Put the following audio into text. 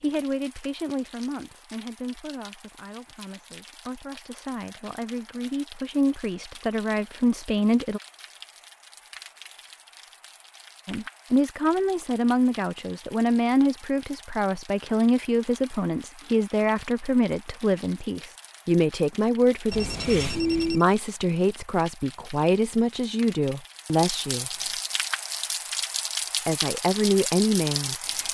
He had waited patiently for months, and had been put off with idle promises, or thrust aside, while every greedy, pushing priest that arrived from Spain and Italy. It is commonly said among the gauchos that when a man has proved his prowess by killing a few of his opponents, he is thereafter permitted to live in peace. You may take my word for this, too. My sister hates Crosby quite as much as you do, bless you, as I ever knew any man.